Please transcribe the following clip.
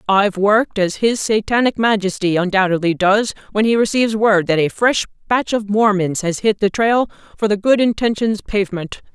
I've worked as His Satanic Majesty undoubtedly does when he receives word that a fresh batch of Mormons has hit the trail for the good intentions pavement.